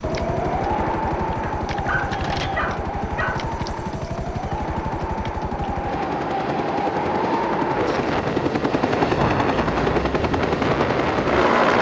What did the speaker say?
(no speech)